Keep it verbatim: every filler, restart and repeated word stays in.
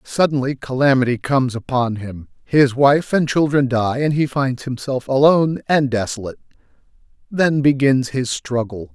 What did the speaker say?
Suddenly, calamity comes upon him. His wife and children die, and he finds himself alone and desolate. Then begins his struggle.